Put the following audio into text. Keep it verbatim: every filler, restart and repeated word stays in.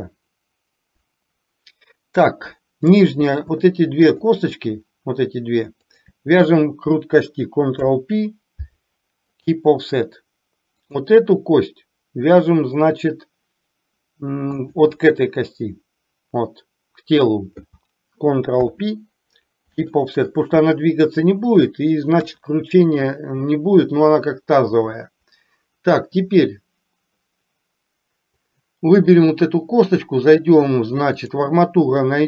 Так, нижняя, вот эти две косточки, вот эти две, вяжем крут кости контрол-P, Keep Offset. Вот эту кость вяжем, значит, вот к этой кости, вот, к телу, контрол-P, Keep Offset, потому что она двигаться не будет, и, значит, кручения не будет, но она как тазовая. Так, теперь выберем вот эту косточку, зайдем, значит, в арматуру, найдем.